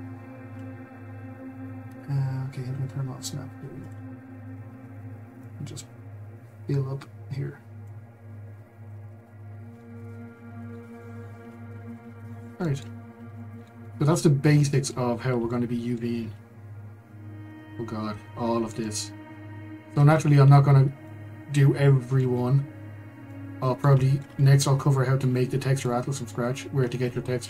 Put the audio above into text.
Okay, I'm going to turn off snap. Just fill up here. Right. So that's the basics of how we're going to be UVing. Oh god, all of this. So naturally I'm not going to do every one. Next I'll cover how to make the texture atlas from scratch, where to get your texture.